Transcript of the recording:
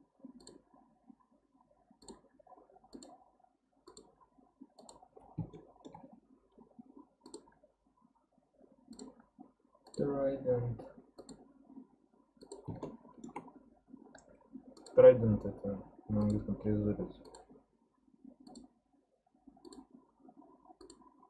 Trident это на английском трезубец.